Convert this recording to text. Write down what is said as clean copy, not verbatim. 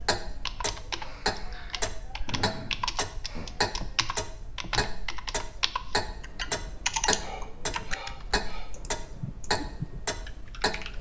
(no speech)